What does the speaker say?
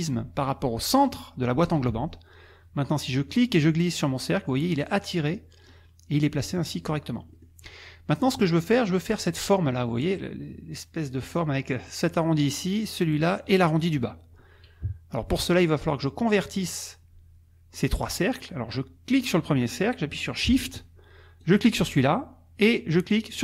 par rapport au centre de la boîte englobante. Maintenant, si je clique et je glisse sur mon cercle, vous voyez, il est attiré et il est placé ainsi correctement. Maintenant, ce que je veux faire cette forme-là, vous voyez, l'espèce de forme avec cet arrondi ici, celui-là et l'arrondi du bas. Alors pour cela, il va falloir que je convertisse ces trois cercles. Alors je clique sur le premier cercle, j'appuie sur Shift, je clique sur celui-là et je clique sur